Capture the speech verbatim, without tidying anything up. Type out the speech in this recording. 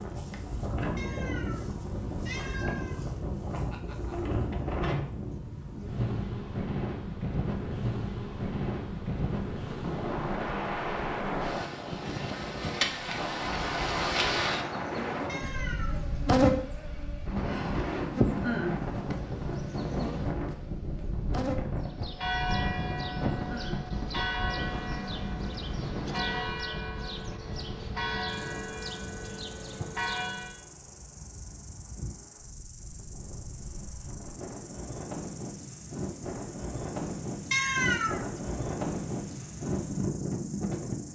(no speech)